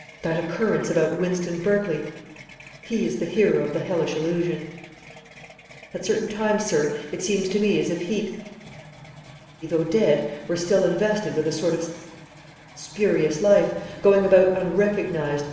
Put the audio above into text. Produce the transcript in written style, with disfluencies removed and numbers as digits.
That occurrence about Winston Berkeley. He is the hero of the hellish illusion. At certain times, sir, it seems to me as if he, though dead, were still invested with a sort of spurious life, going about unrecognized,